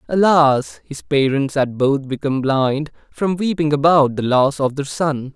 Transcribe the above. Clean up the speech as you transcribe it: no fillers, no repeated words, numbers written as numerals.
Alas, his parents had both become blind from weeping about the loss of their son.